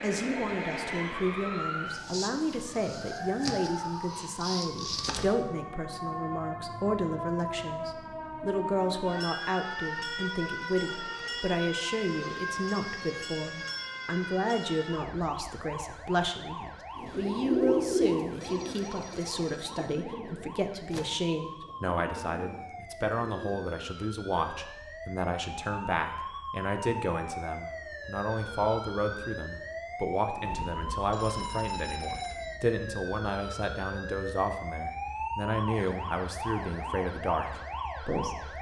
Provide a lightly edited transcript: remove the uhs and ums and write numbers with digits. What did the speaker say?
As you wanted us to improve your manners, allow me to say that young ladies in good society don't make personal remarks or deliver lections. Little girls who are not outdoing and think it witty, but I assure you it's not good form. I'm glad you have not lost the grace of blushing yet, but you will soon if you keep up this sort of study and forget to be ashamed. No, I decided. It's better on the whole that I should lose a watch than that I should turn back, and I did go into them. Not only followed the road through them, but walked into them until I wasn't frightened anymore. Did it until one night I sat down and dozed off in there. Then I knew I was through being afraid of the dark.